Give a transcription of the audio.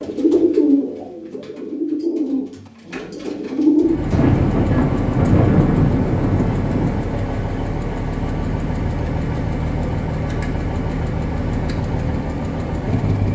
(no speech)